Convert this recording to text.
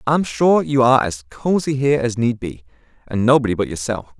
I'm sure you are as cozy here as need be, and nobody but yourself.